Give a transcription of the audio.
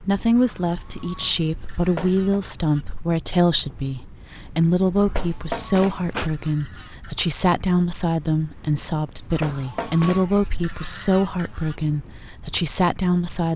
Nothing was left to each sheep but a wee little stump where a tail should be, and Little Bo Peep was so heartbroken that she sat down beside them and sobbed bitterly. And Little Bo Peep was so heartbroken that she sat down beside